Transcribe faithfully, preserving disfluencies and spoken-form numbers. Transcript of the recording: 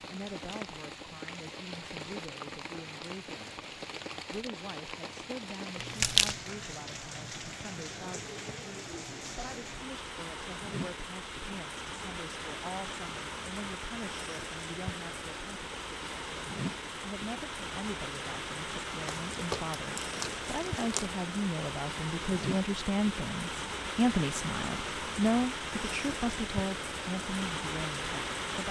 I met a dog worth crying was eating some blueberries at William Graveyard. Willie White had slid down the sheep-house roof a lot of times to Sunday trousers, but I was punished for it because I had to wear patched pants to Sunday school all summer, and when you're punished for it, then you don't have to accomplish it. I had never told anybody about them except Granny and Father, but I would like to have you know about them because you understand things. Anthony smiled. No, if the truth must be told, Anthony was wearing a hat.